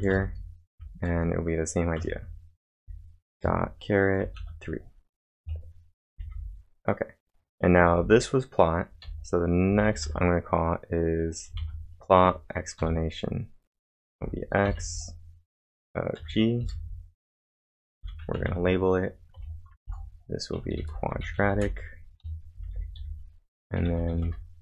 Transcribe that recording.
here, and it'll be the same idea. Dot caret 3. Okay, and now this was plot, so the next I'm going to call is plot explanation. It'll be x of g. We're going to label it. This will be quadratic, and then